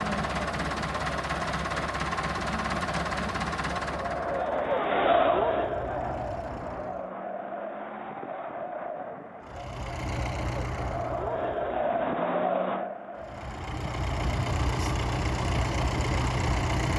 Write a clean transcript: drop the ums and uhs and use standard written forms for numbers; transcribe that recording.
(no speech)